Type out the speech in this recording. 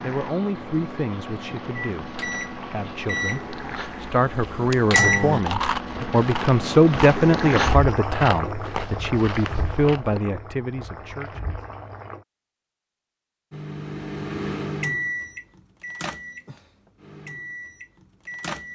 There were only 3 things which she could do: have children, start her career of reforming, or become so definitely a part of the town that she would be fulfilled by the activities of churches.